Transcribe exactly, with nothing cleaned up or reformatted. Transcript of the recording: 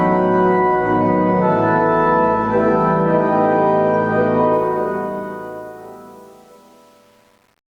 (no speech)